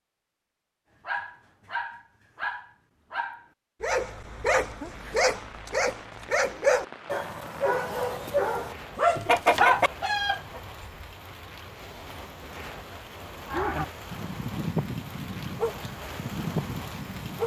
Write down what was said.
(no speech)